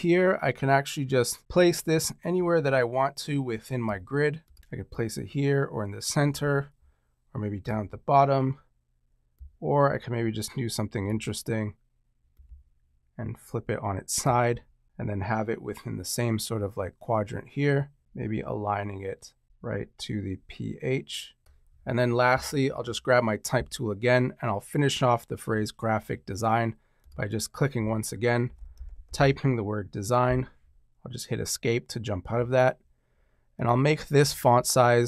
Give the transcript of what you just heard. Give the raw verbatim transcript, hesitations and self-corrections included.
Here, I can actually just place this anywhere that I want to within my grid. I could place it here or in the center, or maybe down at the bottom, or I can maybe just do something interesting and flip it on its side and then have it within the same sort of like quadrant here, maybe aligning it right to the P H. And then lastly, I'll just grab my type tool again and I'll finish off the phrase graphic design by just clicking once again, typing the word design. I'll just hit escape to jump out of that. And I'll make this font size